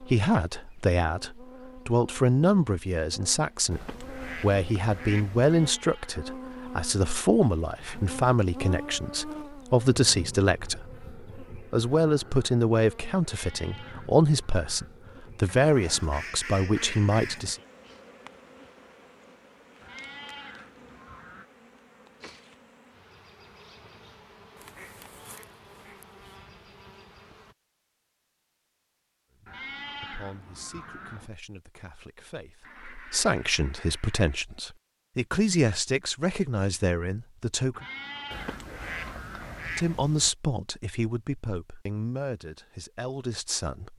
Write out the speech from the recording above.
He had, they add, dwelt for a number of years in Saxony, where he had been well instructed as to the former life and family connections of the deceased elector, as well as put in the way of counterfeiting on his person the various marks by which he might deceive. Upon his secret confession of the Catholic faith, sanctioned his pretensions. The ecclesiastics recognised therein the token him on the spot if he would be pope, having murdered his eldest son